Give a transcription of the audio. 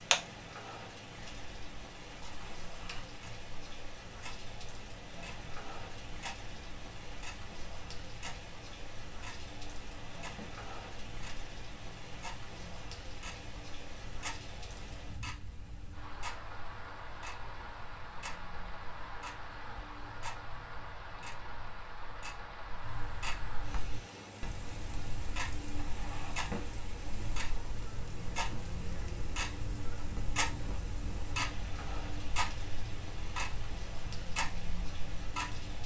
(no speech)